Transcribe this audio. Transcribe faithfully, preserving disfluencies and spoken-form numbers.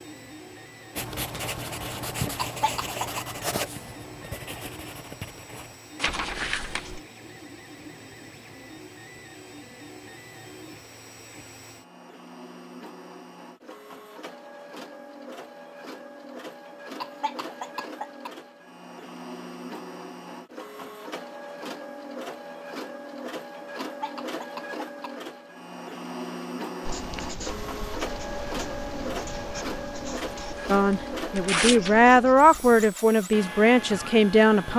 It would be rather awkward if one of these branches came down upon